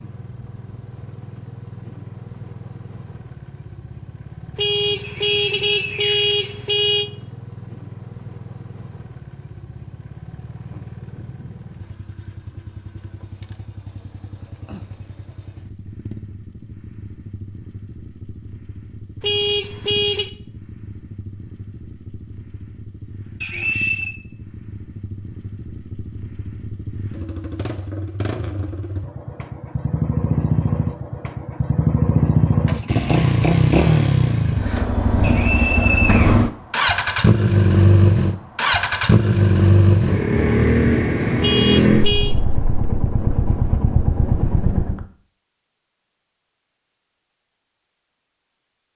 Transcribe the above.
(no speech)